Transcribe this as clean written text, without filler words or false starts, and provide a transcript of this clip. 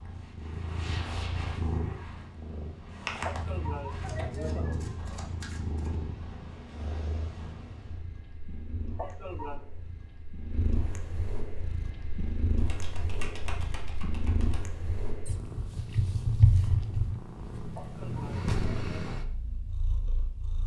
(no speech)